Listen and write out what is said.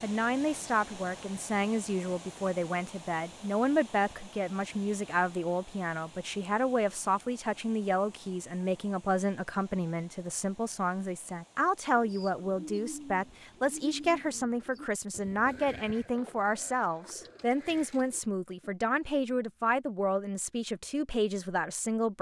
At 9 they stopped work and sang as usual before they went to bed. No one but Beth could get much music out of the old piano, but she had a way of softly touching the yellow keys and making a pleasant accompaniment to the simple songs they sang. "I'll tell you what we'll do, Beth. Let's each get her something for Christmas and not get anything for ourselves." Then things went smoothly, for Don Pedro defied the world in a speech of 2 pages without a single break.